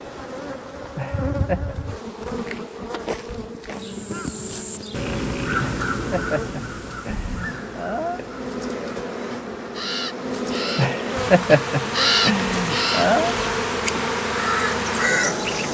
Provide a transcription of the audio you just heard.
Ah,